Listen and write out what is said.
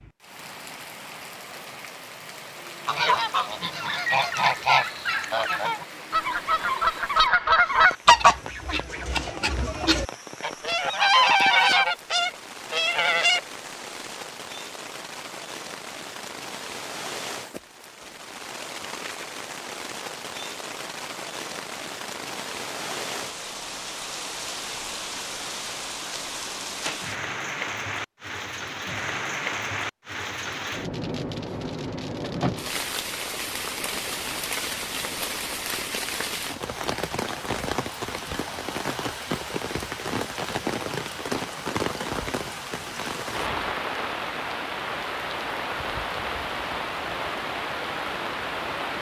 (no speech)